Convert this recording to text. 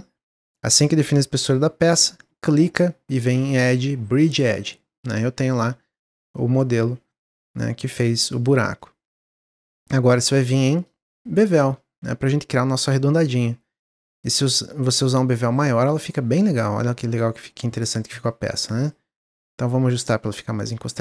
Assim que definir a espessura da peça, clica e vem em Add Bridge Edge. Né? Eu tenho lá o modelo, né, que fez o buraco. Agora você vai vir em Bevel, né, para a gente criar o nosso arredondadinho. E se você usar um bevel maior, ela fica bem legal. Olha que legal, que interessante que ficou a peça, né? Então vamos ajustar para ela ficar mais encostadinha.